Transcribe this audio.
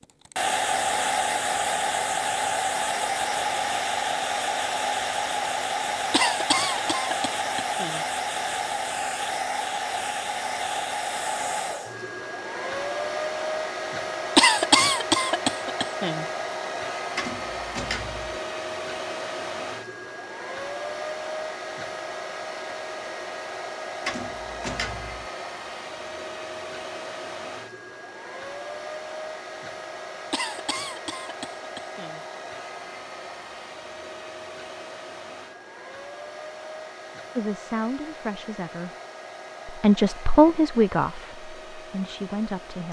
With as sound and fresh as ever, and just pull his wig off, and she went up to him.